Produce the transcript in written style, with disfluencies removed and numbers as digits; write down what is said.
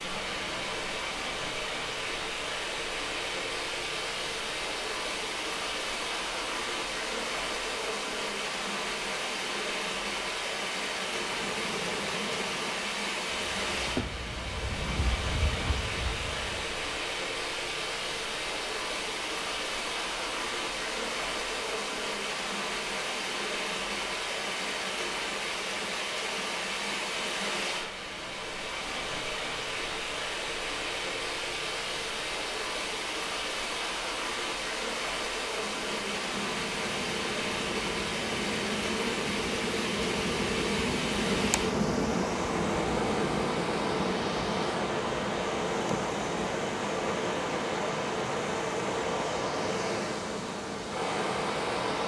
(no speech)